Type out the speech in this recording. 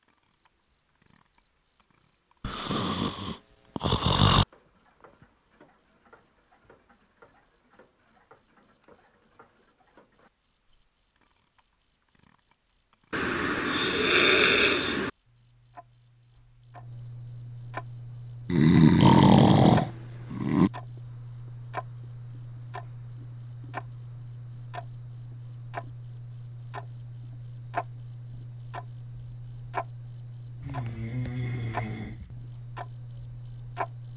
(no speech)